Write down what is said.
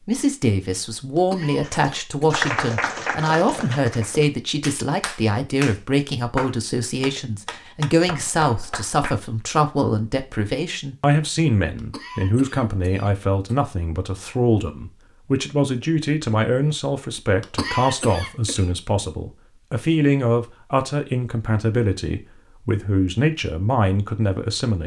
Mrs. Davis was warmly attached to Washington, and I often heard her say that she disliked the idea of breaking up old associations and going south to suffer from trouble and deprivation. I have seen men in whose company I felt nothing but a thraldom, which it was a duty to my own self-respect to cast off as soon as possible, a feeling of utter incompatibility with whose nature mine could never assimilate.